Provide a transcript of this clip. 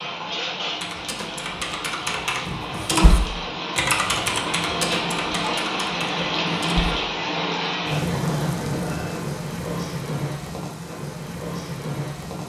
(no speech)